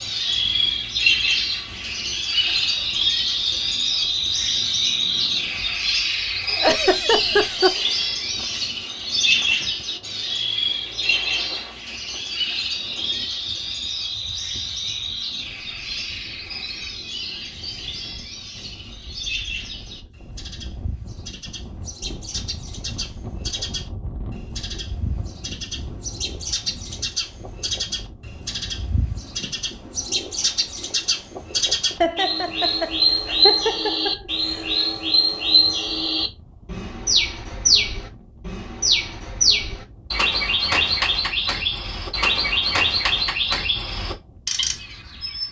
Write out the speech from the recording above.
(no speech)